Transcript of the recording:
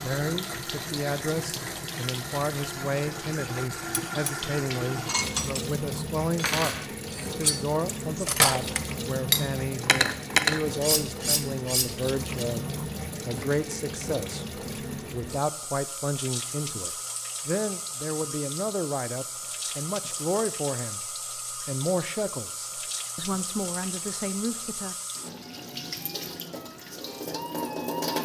Mary took the address and inquired his way timidly, hesitatingly, but with a swelling heart, to the door of the flat where Fanny lived. He was always trembling on the verge of a great success, without quite plunging into it. Then there would be another write-up, and much glory for him, and more shekels. Once more under the same roof with her.